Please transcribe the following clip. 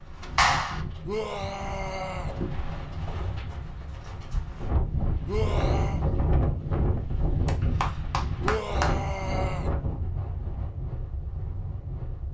(no speech)